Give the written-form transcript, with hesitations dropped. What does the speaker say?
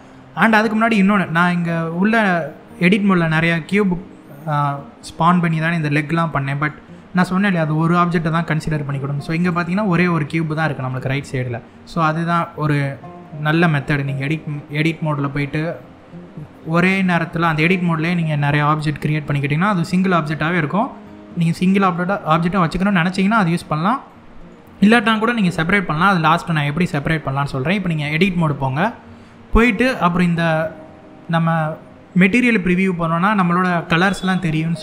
And அதுக்கு முன்னாடி இன்னொன்று, நான் இங்கே உள்ள எடிட் மோடில் நிறையா கியூப் ஸ்பான் பண்ணி தானே இந்த லெக்லாம் பண்ணேன். பட் நான் சொன்னேன் இல்லையா, அது ஒரு ஆப்ஜெக்டை தான் கன்சிடர் பண்ணிக்கணும். ஸோ இங்கே பார்த்தீங்கன்னா ஒரே ஒரு கியூப் தான் இருக்குது நம்மளுக்கு ரைட் சைடில். ஸோ அதுதான் ஒரு நல்ல மெத்தடு. நீங்கள் எடிட் மோடில் போய்ட்டு ஒரே நேரத்தில் அந்த எடிட் மோட்லேயே நீங்கள் நிறைய ஆப்ஜெக்ட் க்ரியேட் பண்ணிக்கிட்டிங்கன்னா அது சிங்கிள் ஆப்ஜெக்டாகவே இருக்கும். நீங்கள் சிங்கிள் ஆப்ஜெக்டாக வச்சுக்கணும்னு நினச்சிங்கன்னா அது யூஸ் பண்ணலாம். இல்லாட்டா கூட நீங்கள் செப்பரேட் பண்ணலாம். அது லாஸ்ட்டு நான் எப்படி செப்பரேட் பண்ணலான்னு சொல்கிறேன். இப்போ நீங்கள் எடிட் மோடு போயிட்டு அப்புறம் இந்த நம்ம மெட்டீரியல் ப்ரிவியூ பண்ணோன்னா நம்மளோட கலர்ஸ்லாம் தெரியும்னு